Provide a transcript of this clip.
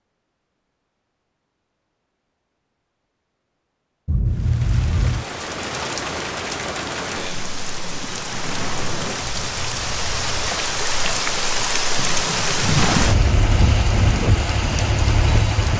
(no speech)